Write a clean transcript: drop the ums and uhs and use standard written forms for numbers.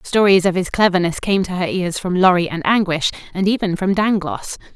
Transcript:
Stories of his cleverness came to her ears from Laurie and Anguish, and even from Dangloss.